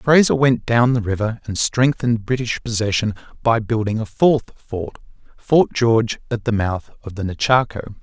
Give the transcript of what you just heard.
Fraser went down the river and strengthened British possession by building a fourth fort, Fort George, at the mouth of the Nechako.